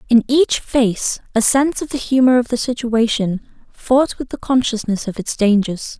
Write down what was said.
In each face, a sense of the humor of the situation fought with the consciousness of its dangers.